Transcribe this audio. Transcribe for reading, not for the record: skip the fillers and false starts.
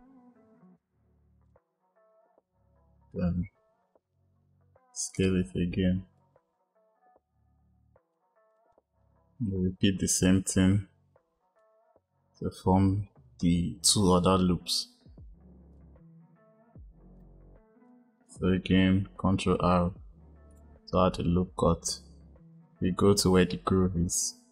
Then scale it again. We'll repeat the same thing to form the 2 other loops. So again, Ctrl R to add a loop cut. We go to where the groove is.